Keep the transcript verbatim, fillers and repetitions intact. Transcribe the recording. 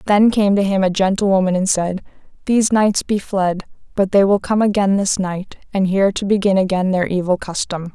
Then came to him a gentlewoman and said, These nights be fled, but they will come again this night, and here to begin again their evil custom.